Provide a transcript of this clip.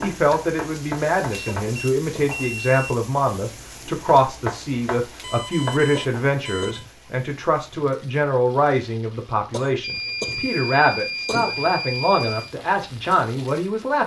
He felt that it would be madness in him to imitate the example of Monmouth, to cross the sea with a few British adventurers, and to trust to a general rising of the population. Peter Rabbit stopped laughing long enough to ask Johnny what he was laughing at.